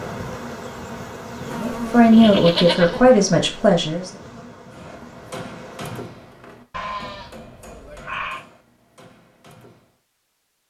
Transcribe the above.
For I knew it would give her quite as much pleasure as...